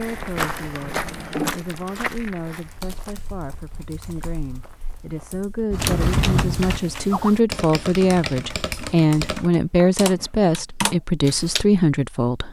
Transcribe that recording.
He wrote, "It is all that we know the best by far for producing grain. It is so good that it becomes as much as 200-fold for the average, and when it bears at its best, it produces 300-fold.